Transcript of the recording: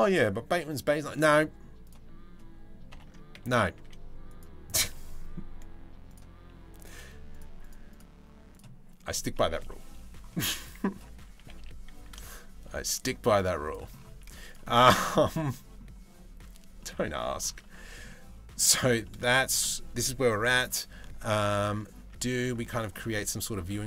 Oh yeah, but Bateman's Bay is like, no. No. I stick by that rule. I stick by that rule. Don't ask. So this is where we're at. Do we kind of create some sort of viewing